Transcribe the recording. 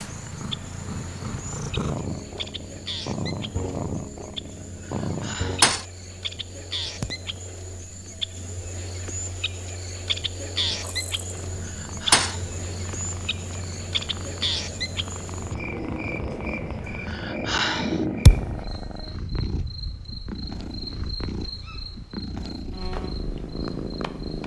(no speech)